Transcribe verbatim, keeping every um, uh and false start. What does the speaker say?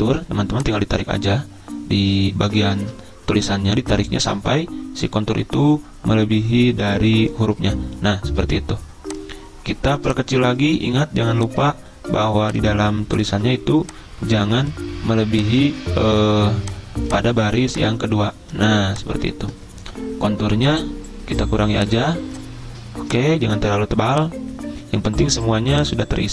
teman-teman tinggal ditarik aja di bagian tulisannya, ditariknya sampai si kontur itu melebihi dari hurufnya. Nah, seperti itu. Kita perkecil lagi, ingat jangan lupa bahwa di dalam tulisannya itu jangan melebihi eh, pada baris yang kedua. Nah, seperti itu. Konturnya kita kurangi aja. Oke, jangan terlalu tebal. Yang penting semuanya sudah terisi.